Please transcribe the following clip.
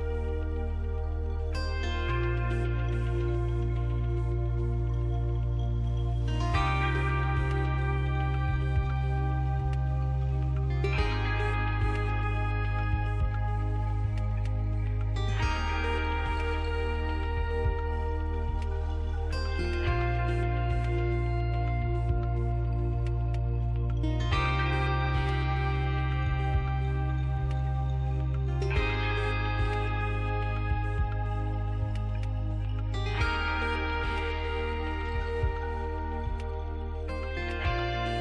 (no speech)